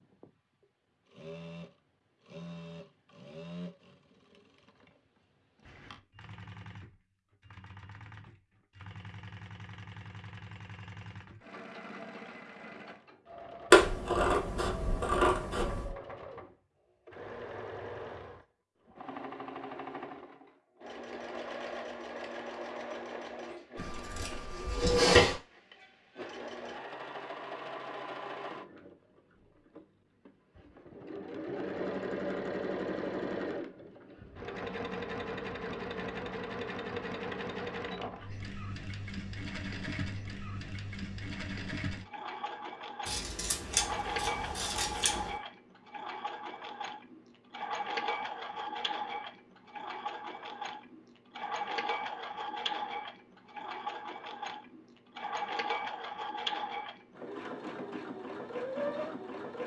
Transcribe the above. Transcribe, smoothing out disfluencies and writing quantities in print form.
(no speech)